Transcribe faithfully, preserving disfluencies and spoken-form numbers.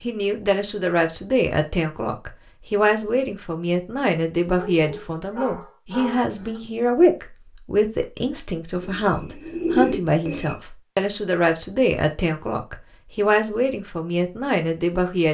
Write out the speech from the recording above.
He knew that I should arrive today at ten o'clock. He was waiting for me at nine at the Barrière de Fontainebleau. He has been here a week, with the instinct of a hound, hunting by himself. That I should arrive today at ten o'clock. He was waiting for me at nine at the Barrière